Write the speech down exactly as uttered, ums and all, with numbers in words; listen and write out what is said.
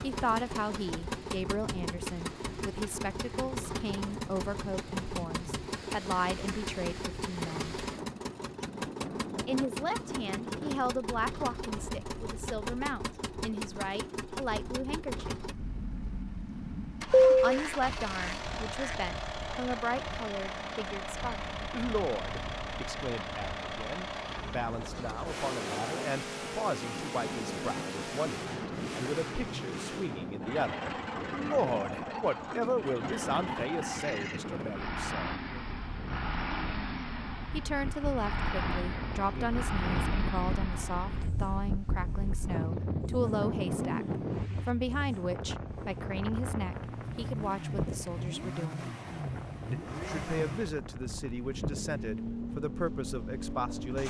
He thought of how he, Gabriel Anderson, with his spectacles, cane, overcoat, and horns, had lied and betrayed fifteen men. In his left hand, he held a black walking stick with a silver mount. In his right, a light blue handkerchief. On his left arm, which was bent, hung a bright-colored, figured scarf. "Lord," exclaimed Alan again, balanced now upon a ladder and pausing to wipe his brow with one hand and with a picture swinging in the other. "Lord, whatever will Miss Anthea say, Mister Meadows?" He turned to the left quickly, dropped on his knees, and crawled on the soft, thawing, crackling snow to a low haystack, from behind which, by craning his neck, he could watch what the soldiers were doing. "Should pay a visit to the city which dissented for the purpose of expostulation,"